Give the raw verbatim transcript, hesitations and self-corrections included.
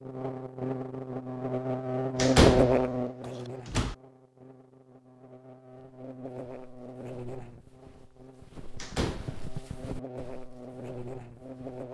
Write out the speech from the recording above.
(no speech)